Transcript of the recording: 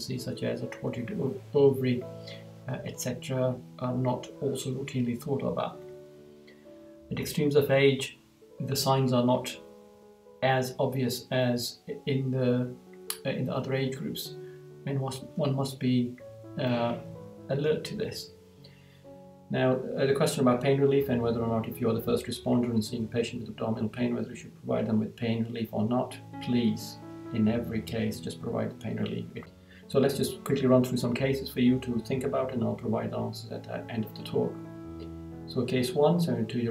such as a tortured ovary, etc., are not also routinely thought about. At extremes of age, the signs are not as obvious as in the other age groups, and one must be alert to this. Now, the question about pain relief and whether or not, if you're the first responder and seeing a patient with abdominal pain, whether you should provide them with pain relief or not, please, in every case, just provide the pain relief. So let's just quickly run through some cases for you to think about, and I'll provide answers at the end of the talk. So case 1, 72-year-old